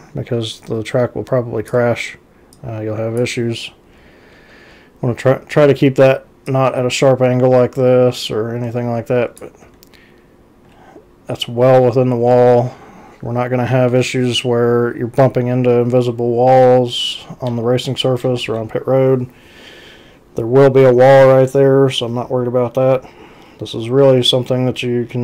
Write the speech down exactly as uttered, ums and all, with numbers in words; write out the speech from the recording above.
because the track will probably crash. Uh, you'll have issues. I want to try, try to keep that not at a sharp angle like this or anything like that, but that's well within the wall. We're not going to have issues where you're bumping into invisible walls on the racing surface or on pit road. There will be a wall right there, so I'm not worried about that. This is really something that you can